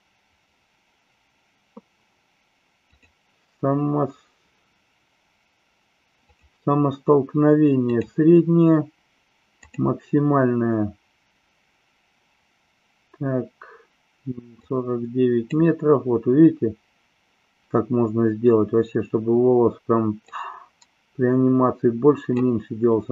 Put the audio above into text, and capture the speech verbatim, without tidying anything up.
Само, самостолкновение среднее, максимальное. Так, сорок девять метров. Вот увидите, как можно сделать вообще, чтобы волос прям при анимации больше, меньше делался.